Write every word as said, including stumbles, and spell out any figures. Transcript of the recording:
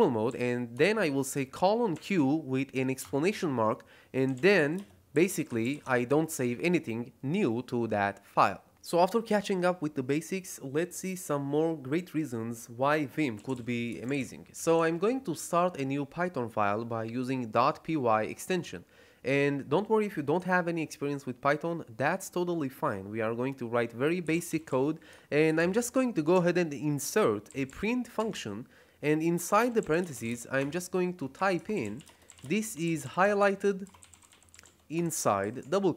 mode, and then I will say colon Q with an exclamation mark, and then basically I don't save anything new to that file. So after catching up with the basics, let's see some more great reasons why Vim could be amazing. So I'm going to start a new Python file by using .py extension. And don't worry if you don't have any experience with Python, that's totally fine. We are going to write very basic code, and I'm just going to go ahead and insert a print function, and inside the parentheses I'm just going to type in, this is highlighted inside double